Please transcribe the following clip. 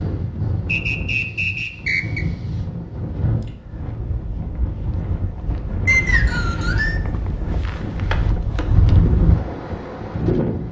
(no speech)